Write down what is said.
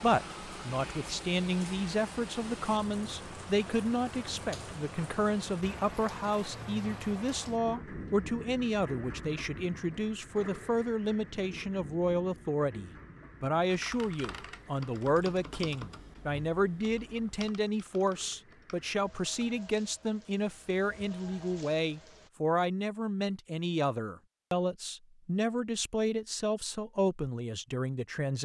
But, notwithstanding these efforts of the Commons, they could not expect the concurrence of the upper house either to this law or to any other which they should introduce for the further limitation of royal authority. But I assure you, on the word of a king, I never did intend any force, but shall proceed against them in a fair and legal way, for I never meant any other. Zealots never displayed itself so openly as during the transition